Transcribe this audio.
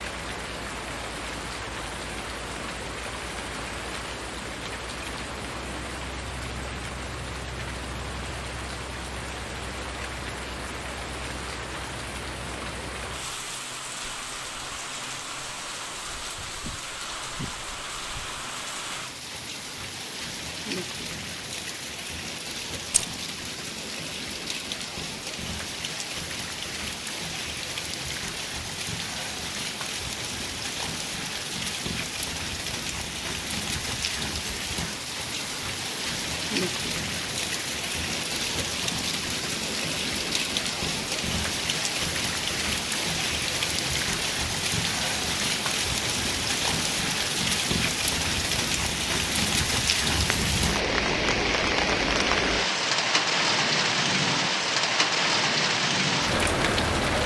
(no speech)